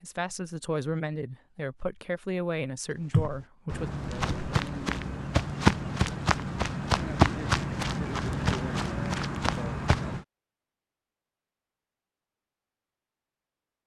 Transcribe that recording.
As fast as the toys were mended, they were put carefully away in a certain drawer, which was...